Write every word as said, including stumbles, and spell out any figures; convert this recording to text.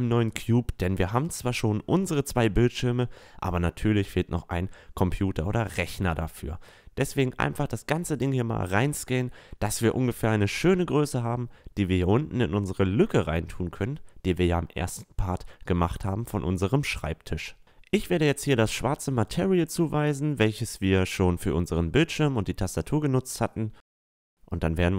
neuen Cube, denn wir haben zwar schon unsere zwei Bildschirme, aber natürlich fehlt noch ein Computer oder Rechner dafür. Deswegen einfach das ganze Ding hier mal reinscannen, dass wir ungefähr eine schöne Größe haben, die wir hier unten in unsere Lücke reintun können, die wir ja im ersten Part gemacht haben von unserem Schreibtisch. Ich werde jetzt hier das schwarze Material zuweisen, welches wir schon für unseren Bildschirm und die Tastatur genutzt hatten. Und dann werden wir